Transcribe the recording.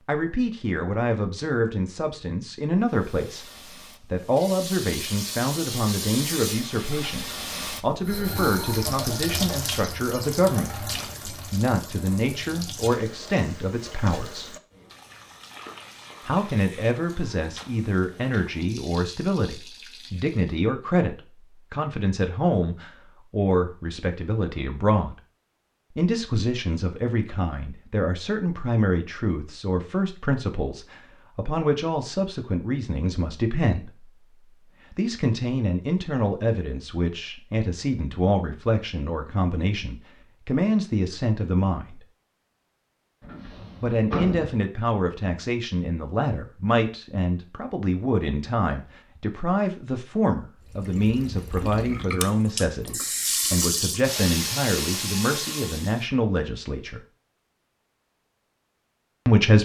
I repeat here what I have observed in substance in another place, that all observations founded upon the danger of usurpation ought to be referred to the composition and structure of the government, not to the nature or extent of its powers. How can it ever possess either energy or stability, dignity or credit, confidence at home or respectability abroad? In disquisitions of every kind, there are certain primary truths or first principles upon which all subsequent reasonings must depend. These contain an internal evidence which, antecedent to all reflection or combination, commands the assent of the mind. But an indefinite power of taxation in the latter might, and probably would in time, deprive the former of the means of providing for their own necessities, and would subject them entirely to the mercy of the national legislature, which has